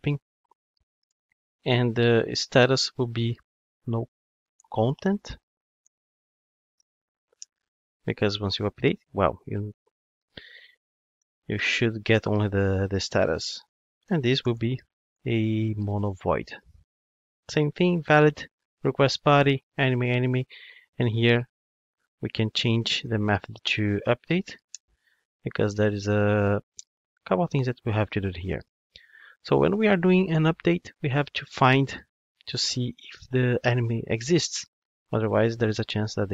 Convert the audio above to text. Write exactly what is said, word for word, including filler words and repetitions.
shopping, and the status will be no content, because once you update, well, you you should get only the the status, and this will be a mono void. Same thing, valid request party, enemy enemy, and here we can change the method to update, because there is a couple of things that we have to do here. So when we are doing an update, we have to find to see if the enemy exists. Otherwise, there is a chance that